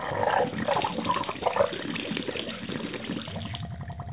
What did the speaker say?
(no speech)